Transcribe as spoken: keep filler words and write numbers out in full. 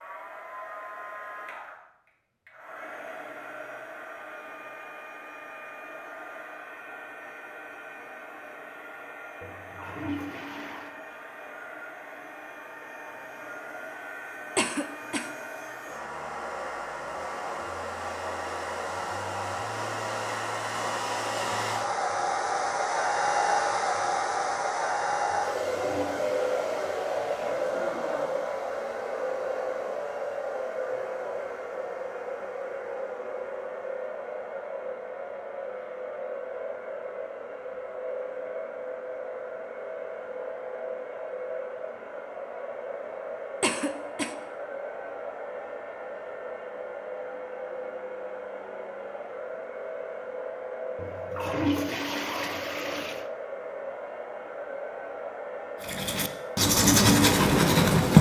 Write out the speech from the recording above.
(no speech)